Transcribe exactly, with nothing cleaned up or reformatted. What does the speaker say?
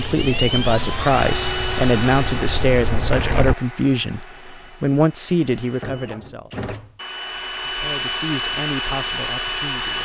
completely taken by surprise, and had mounted the stairs in such utter confusion. When once seated, he recovered himself, and prepared to seize any possible opportunity